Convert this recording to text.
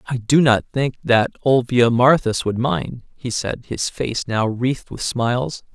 "I do not think that Olvia Marthas would mind," he said, his face now wreathed with smiles.